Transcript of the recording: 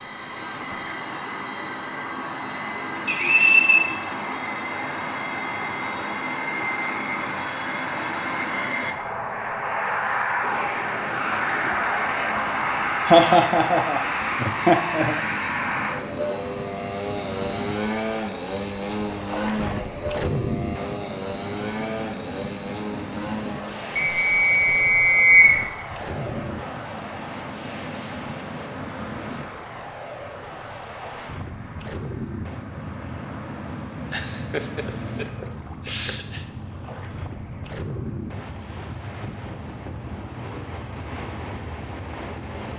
(no speech)